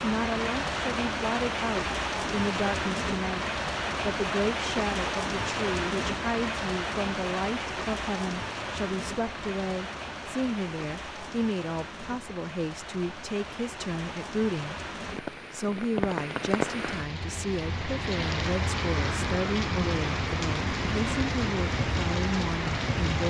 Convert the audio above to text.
Not a light shall be blotted out in the darkness of the night, but the great shadow of the tree which hides you from the light of heaven shall be swept away. Seeing her there, he made all possible haste to take his turn at brooding. So he arrived just in time to see a quivering red squirrel starting away for the lake, hastened to work the following morning, and